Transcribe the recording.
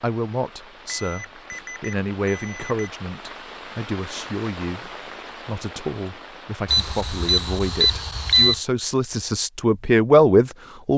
I will not, sir, in any way of encouragement, I do assure you. Not at all, if I can properly avoid it. You are so solicitous to appear well with,